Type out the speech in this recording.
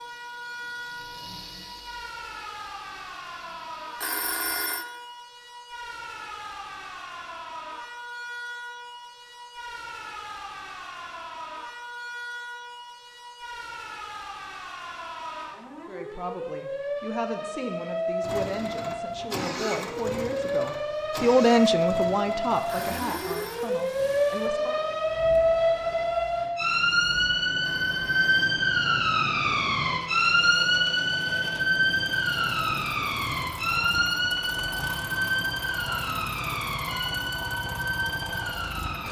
Very probably. You haven't seen one of these wood engines since you were a boy 40 years ago. The old engine with a wide top like a hat on its funnel and was